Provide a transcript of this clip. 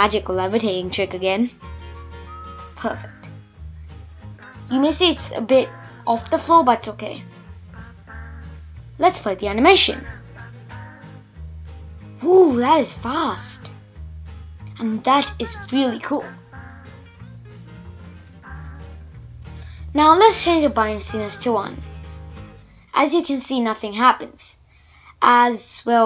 magical levitating trick again. Perfect. You may see it's a bit off the floor, but it's okay. Let's play the animation. Ooh, that is fast. And that is really cool. Now let's change the brightness to 1. As you can see, nothing happens. As well,